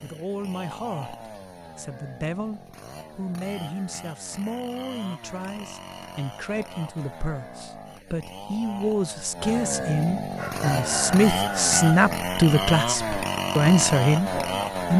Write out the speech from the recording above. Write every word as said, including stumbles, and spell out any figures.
with all my heart, said the devil, who made himself small in the trice and crept into the purse. But he was scarce in, and the smith snapped to the clasp to answer him,